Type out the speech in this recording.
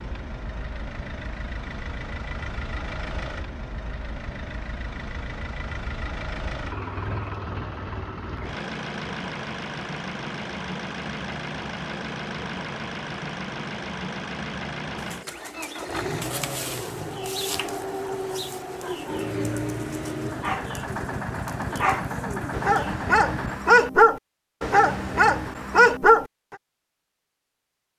(no speech)